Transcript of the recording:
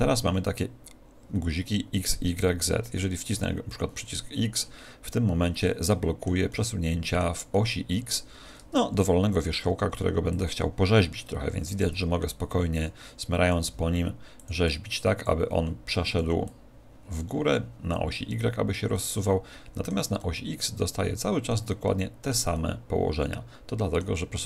Teraz mamy takie guziki X, Y, Z. Jeżeli wcisnę na przykład przycisk X, w tym momencie zablokuję przesunięcia w osi X dowolnego wierzchołka, którego będę chciał porzeźbić trochę, więc widać, że mogę spokojnie, smyrając po nim, rzeźbić tak, aby on przeszedł w górę, na osi Y, aby się rozsuwał, natomiast na osi X dostaje cały czas dokładnie te same położenia. To dlatego, że